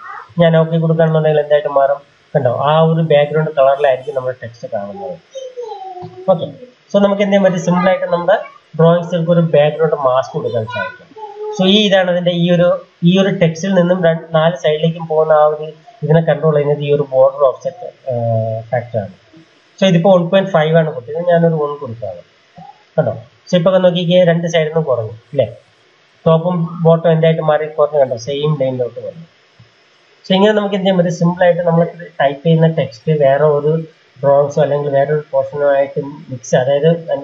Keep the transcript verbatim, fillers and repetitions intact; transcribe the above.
ഞാൻ ഓക്കെ കൊടുക്കുകയാണെന്നുണ്ടെങ്കിൽ എന്തായിട്ട് മാറും കണ്ടോ, ആ ഒരു ബാക്ക്ഗ്രൗണ്ട് കളറിലായിരിക്കും നമ്മുടെ ടെക്സ്റ്റ് കാണുന്നത്. ഓക്കെ, സോ നമുക്ക് എന്ത് ചെയ്യാൻ പറ്റും, സിമ്പിൾ ആയിട്ട് നമ്മുടെ ഡ്രോയിങ്സിലേക്ക് ഒരു ബാക്ക്ഗ്രൗണ്ട് മാസ്ക് കൊടുക്കാൻ സാധിക്കും. സോ ഈ ഇതാണ് അതിന്റെ ഈ ഒരു ഈ ഒരു ടെക്സ്റ്റിൽ നിന്നും നാല് സൈഡിലേക്കും പോകുന്ന ആ ഒരു ഇതിനെ കൺട്രോൾ ചെയ്യുന്നത് ഈ ഒരു ബോർഡർ ഓഫ്സെറ്റ് ഫാക്ടറാണ്. സോ ഇതിപ്പോൾ വൺ പോയിന്റ് ഫൈവ് ആണ് കൊടുത്തത്, ഞാനൊരു വൺ കൊടുക്കുകയാണ് കണ്ടോ. സോ ഇപ്പൊ നോക്കിക്കേ രണ്ട് സൈഡിൽ നിന്ന് കുറഞ്ഞു അല്ലേ, ടോപ്പും ബോട്ടും എന്തായിട്ട് മാറി കുറഞ്ഞു കണ്ടോ, സെയിം ലൈനിലോട്ട് വന്നു. സോ ഇങ്ങനെ നമുക്ക് എന്ത് ചെയ്യാൻ പറ്റും, സിമ്പിൾ ആയിട്ട് നമ്മൾ ടൈപ്പ് ചെയ്യുന്ന ടെക്സ്റ്റ് വേറെ ഒരു ഡ്രോയിങ്സോ അല്ലെങ്കിൽ വേറൊരു പോർഷനോ ആയിട്ട് മിക്സ്, അതായത്